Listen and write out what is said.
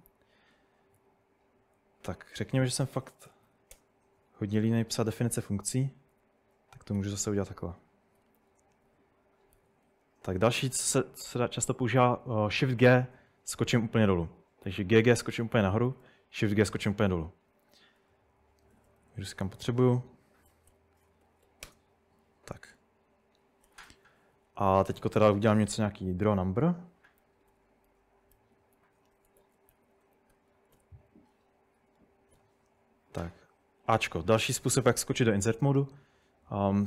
Tak, řekněme, že jsem fakt hodně línej psát definice funkcí, tak to můžu zase udělat takhle. Tak další, co se často používá, Shift G, skočím úplně dolů. Takže GG skočím úplně nahoru, Shift G skočím úplně dolů. Jdu si kam potřebuju. Tak. A teďko teda udělám něco, nějaký draw number. Tak, Ačko. Další způsob, jak skočit do insert modu.